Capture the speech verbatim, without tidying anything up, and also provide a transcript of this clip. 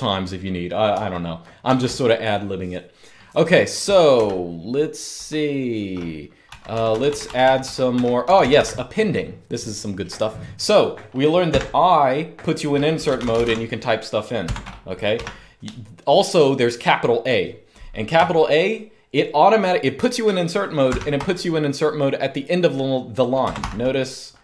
times if you need. I, I don't know. I'm just sort of ad-libbing it. Okay, so let's see. Uh, let's add some more. Oh, yes, appending. This is some good stuff. So we learned that I puts you in insert mode and you can type stuff in. Okay. Also, there's capital A. And capital A, it automatic it puts you in insert mode, and it puts you in insert mode at the end of the line. Notice